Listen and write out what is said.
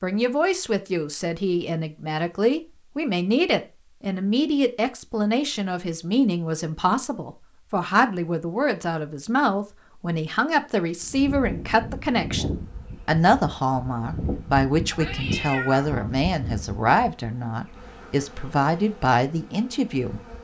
"Bring your voice with you," said he enigmatically. "We may need it." An immediate explanation of his meaning was impossible, for hardly were the words out of his mouth when he hung up the receiver and cut the connection. Another hallmark by which we can tell whether a man has arrived or not is provided by the interview.